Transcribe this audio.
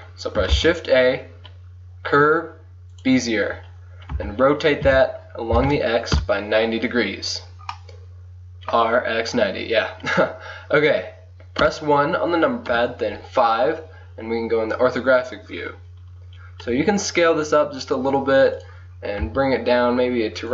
So press Shift A, curve Bezier, and rotate that along the X by 90 degrees. RX90, yeah. Okay, press 1 on the number pad, then 5, and we can go in the orthographic view. So you can scale this up just a little bit and bring it down maybe to